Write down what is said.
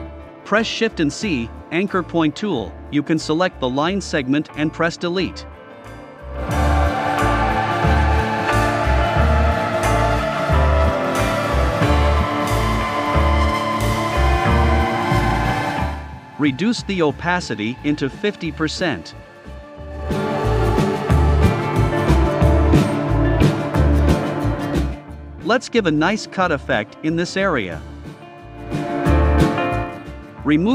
Press Shift and C, Anchor Point tool, you can select the line segment and press Delete. Reduce the opacity into 50%. Let's give a nice cut effect in this area. Remove